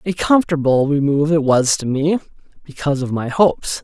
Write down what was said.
A comfortable remove it was to me because of my hopes.